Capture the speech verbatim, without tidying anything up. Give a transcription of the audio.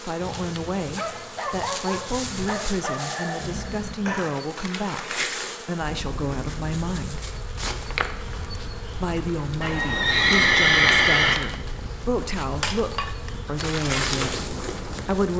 If I don't run away, that frightful blue prison and the disgusting girl will come back, and I shall go out of my mind. By the Almighty, his giant statue. Boat towel, look, there's a way into it. I would